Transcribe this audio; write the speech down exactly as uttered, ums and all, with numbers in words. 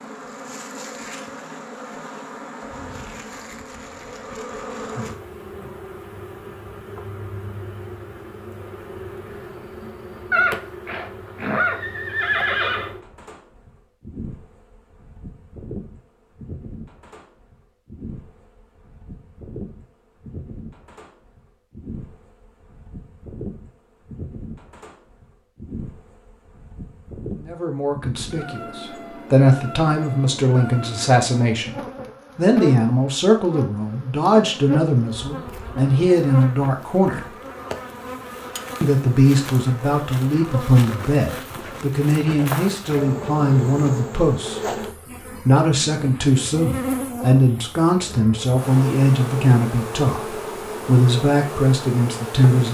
Never more conspicuous than at the time of Mister Lincoln's assassination. Then the animal circled the room, dodged another missile, and hid in a dark corner. That the beast was about to leap upon the bed, the Canadian hastily climbed one of the posts, not a second too soon, and ensconced himself on the edge of the canopy top, with his back pressed against the timbers